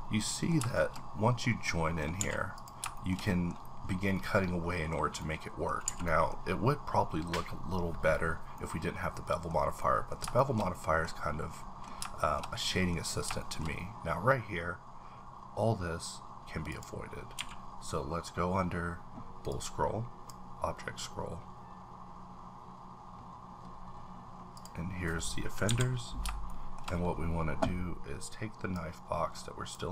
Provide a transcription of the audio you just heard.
You see that once you join in here, you can begin cutting away in order to make it work. Now, it would probably look a little better if we didn't have the bevel modifier, but the bevel modifier is kind of a shading assistant to me. Now right here, all this can be avoided. So let's go under Bool Scroll, Object Scroll, and here's the offenders. And what we want to do is take the knife box that we're still